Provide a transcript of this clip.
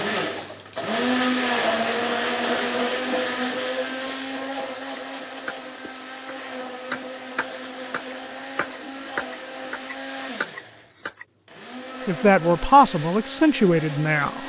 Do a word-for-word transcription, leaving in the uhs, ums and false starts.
If that were possible, accentuated now.